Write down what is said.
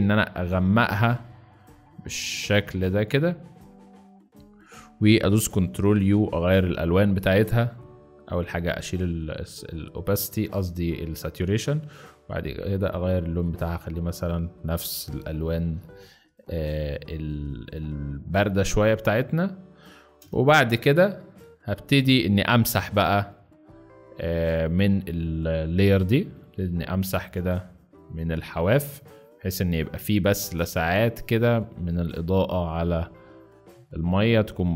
ان انا اغمقها بالشكل ده كده، وادوس كنترول يو اغير الالوان بتاعتها. اول حاجه اشيل الاوباسيتي، قصدي الساتوريشن، وبعد كده اغير اللون بتاعها، اخليه مثلا نفس الالوان البارده شويه بتاعتنا. وبعد كده هبتدي اني امسح بقى من اللاير دي، اني امسح كده من الحواف بحيث ان يبقى فيه بس لسعات كده من الاضاءه على الميه تكون